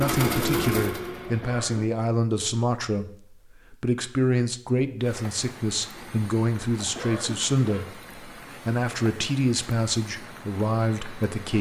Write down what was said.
nothing particular in passing the island of Sumatra, but experienced great death and sickness in going through the Straits of Sunda, and after a tedious passage arrived at the Cape